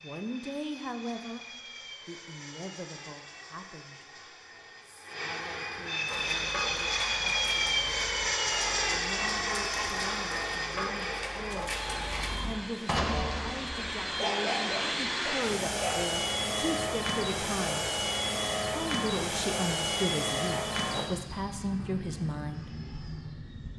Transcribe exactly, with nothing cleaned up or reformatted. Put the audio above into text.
One day, however, the inevitable happened. And with his eyes ejaculation, he hurried up there, two steps at a time. How little she understood as yet what was passing through his mind.